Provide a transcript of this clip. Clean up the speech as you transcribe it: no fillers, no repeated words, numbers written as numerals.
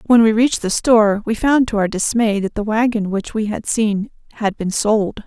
When we reached the store, we found to our dismay that the wagon which we had seen had been sold.